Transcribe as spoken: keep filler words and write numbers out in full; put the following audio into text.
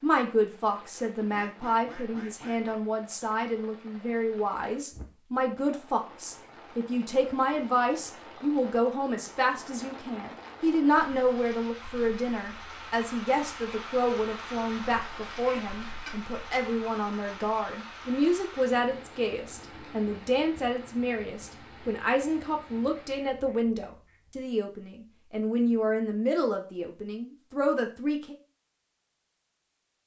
"My good Fox," said the Magpie, putting his hand on one side and looking very wise, "my good Fox, if you take my advice, you will go home as fast as you can." He did not know where to look for a dinner, as he guessed that the Crow would have flown back before him, and put every one on their guard. The music was at its gayest, and the dance at its merriest, when Eisenkopf looked in at the window to the opening, and when you are in the middle of the opening, throw the three